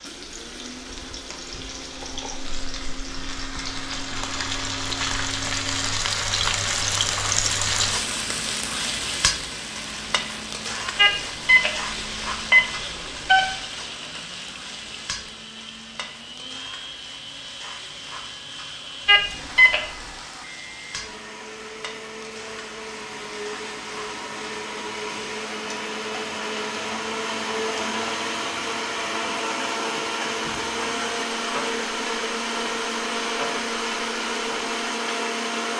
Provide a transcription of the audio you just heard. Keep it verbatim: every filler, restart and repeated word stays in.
(no speech)